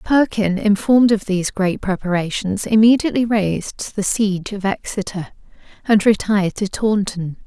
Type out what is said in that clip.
Perkin, informed of these great preparations, immediately raised the siege of Exeter, and retired to Taunton,